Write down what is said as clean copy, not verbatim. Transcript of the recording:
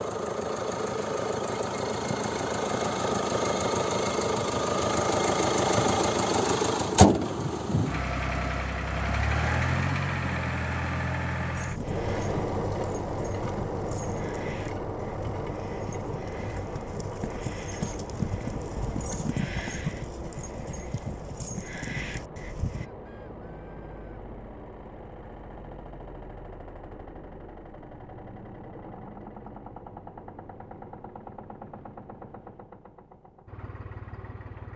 (no speech)